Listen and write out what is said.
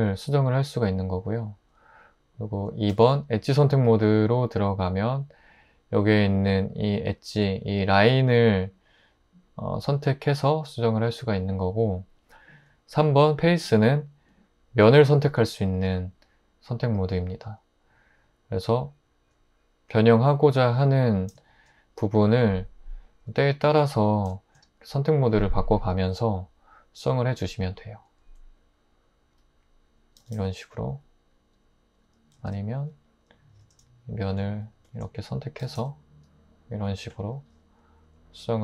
수정을 할 수가 있는 거고요. 그리고 2번 엣지 선택 모드로 들어가면 여기에 있는 이 엣지, 이 라인을 선택해서 수정을 할 수가 있는 거고, 3번 페이스는 면을 선택할 수 있는 선택 모드입니다. 그래서 변형하고자 하는 부분을 때에 따라서 선택 모드를 바꿔가면서 수정을 해주시면 돼요. 이런 식으로. 아니면 면을 이렇게 선택해서 이런 식으로 수정을